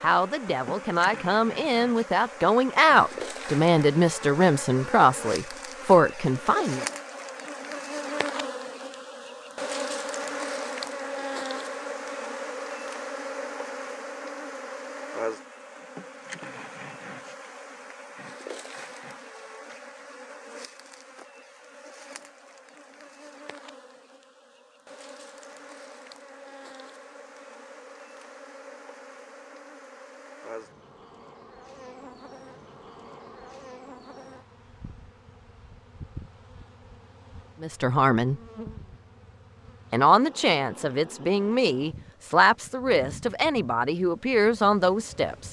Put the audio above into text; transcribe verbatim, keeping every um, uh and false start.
"How the devil can I come in without going out?" demanded Mister Remsen crossly. For confinement. Mister Harmon, and on the chance of its being me, slaps the wrist of anybody who appears on those steps.